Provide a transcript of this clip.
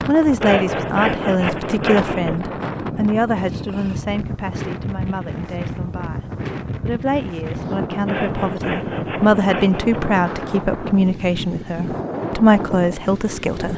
One of these ladies was Aunt Helen's particular friend, and the other had stood in the same capacity to my mother in days gone by. But of late years, on account of her poverty, mother had been too proud to keep up communication with her. To my clothes helter skelter.